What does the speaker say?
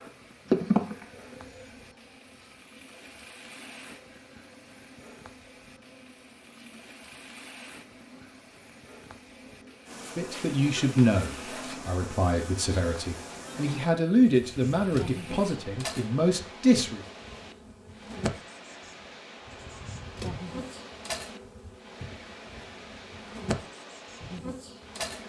"Fit that you should know," I replied with severity, and he had alluded to the manner of depositing in most disrespect.